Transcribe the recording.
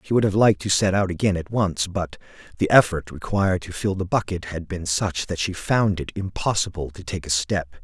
He would have liked to set out again at once, but the effort required to fill the bucket had been such that she found it impossible to take a step.